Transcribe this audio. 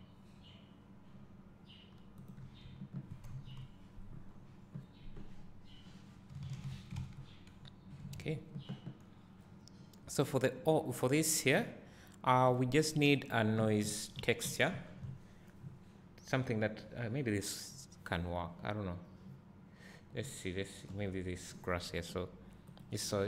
Okay. So for this here, we just need a noise texture, something that maybe this can work. I don't know. Let's see. Maybe this grass here. So